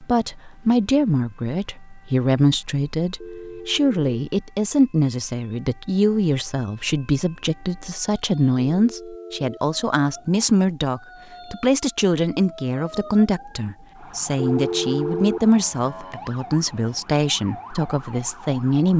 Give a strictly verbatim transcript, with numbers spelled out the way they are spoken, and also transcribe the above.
"But, my dear Margaret," he remonstrated, "surely it isn't necessary that you yourself should be subjected to such annoyance." She had also asked Miss Murdoch to place the children in care of the conductor, saying that she would meet them herself at the Houghtonsville station. "Talk of this thing anymore